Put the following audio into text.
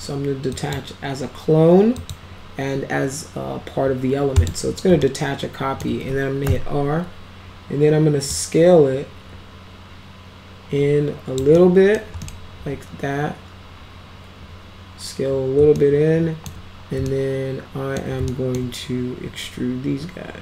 So I'm going to detach as a clone and as part of the element. So it's going to detach a copy, and then I'm going to hit R, and then I'm going to scale it in a little bit like that. Scale a little bit in, and then I am going to extrude these guys.